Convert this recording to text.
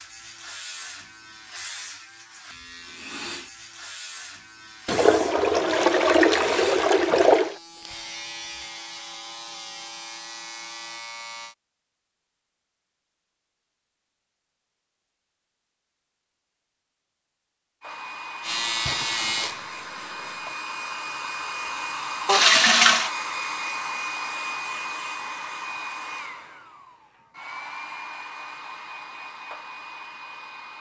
(no speech)